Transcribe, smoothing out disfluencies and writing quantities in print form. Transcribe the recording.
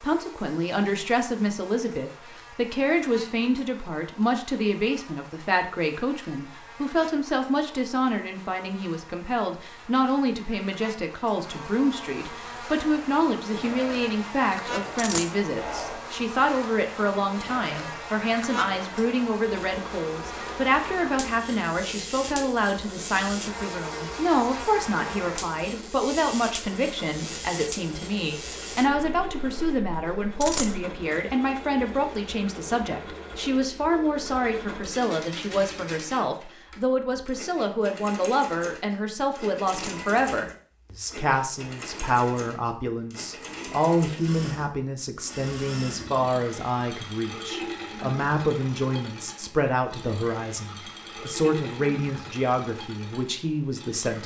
Consequently, under stress of Miss Elizabeth, the carriage was fain to depart, much to the abasement of the fat grey coachman, who felt himself much dishonoured in finding he was compelled not only to pay majestic calls to Broome Street, but to acknowledge the humiliating fact of friendly visits. She thought over it for a long time, her handsome eyes brooding over the red coals, but after about half an hour she spoke out aloud to the silence of the room. "No, of course not," he replied, but without much conviction, as it seemed to me, and I was about to pursue the matter when Polton reappeared and my friend abruptly changed the subject. She was far more sorry for Priscilla than she was for herself, though it was Priscilla who had won the lover, and herself who had lost him forever. Castles, power, opulence, all human happiness extending as far as eye could reach. A map of enjoyments spread out to the horizon, a sort of radiant geography of which he was the center.